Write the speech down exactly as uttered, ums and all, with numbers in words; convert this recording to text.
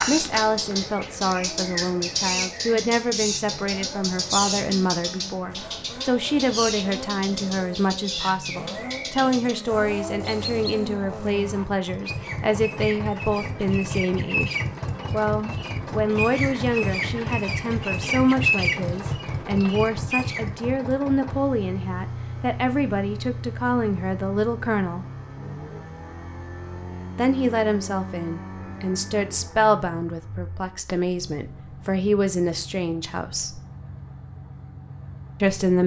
Miss Allison felt sorry for the lonely child who had never been separated from her father and mother before, so she devoted her time to her as much as possible, telling her stories and entering into her plays and pleasures as if they had both been the same age. Well, when Lloyd was younger she had a temper so much like his, and wore such a dear little Napoleon hat, that everybody took to calling her the Little Colonel. Then he let himself in, and stood spellbound with perplexed amazement, for he was in a strange house. Just in the